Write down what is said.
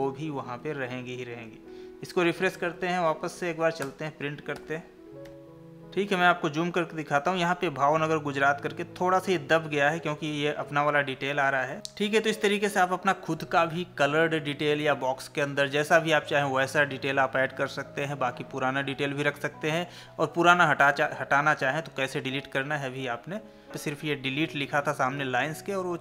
वो भी वहाँ पे रहेंगी ही रहेंगी। इसको रिफ्रेश करते हैं, वापस से एक बार चलते हैं, प्रिंट करते हैं। ठीक है, मैं आपको जूम करके दिखाता हूँ। यहाँ पे भावनगर गुजरात करके थोड़ा सा ये दब गया है क्योंकि ये अपना वाला डिटेल आ रहा है। ठीक है, तो इस तरीके से आप अपना खुद का भी कलर्ड डिटेल या बॉक्स के अंदर जैसा भी आप चाहें वैसा डिटेल आप ऐड कर सकते हैं। बाकी पुराना डिटेल भी रख सकते हैं और पुराना हटाना चाहें तो कैसे डिलीट करना है भी आपने सिर्फ ये डिलीट लिखा था सामने लाइन्स के और वो